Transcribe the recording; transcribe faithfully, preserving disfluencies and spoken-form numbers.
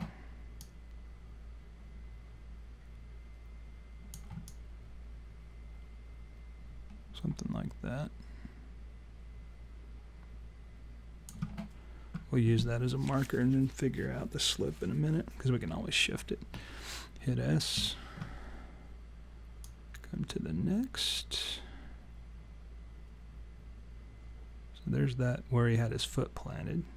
Something like that. We'll use that as a marker and then figure out the slip in a minute, because we can always shift it. Hit S. Come to the next. So there's that where he had his foot planted.